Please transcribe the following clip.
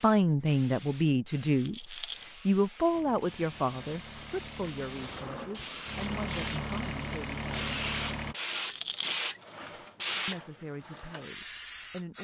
fine thing that will be to do. You will fall out with your father, triple your resources, and one doesn't find $30,000 necessary to pay.